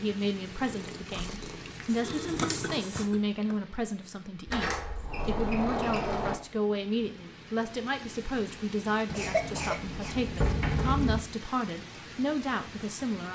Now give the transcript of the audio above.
he had made me a present of the game, and as we sometimes think when we make anyone a present of something to eat, it would be more delicate for us to go away immediately, lest it might be supposed we desired to be asked to stop and partake of it. Tom thus departed, no doubt with a similar